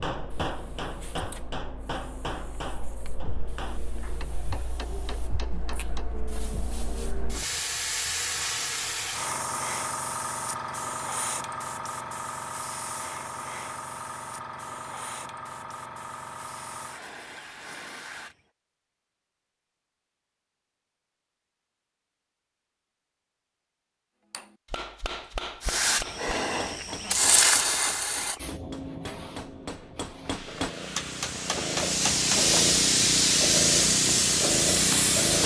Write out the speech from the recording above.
(no speech)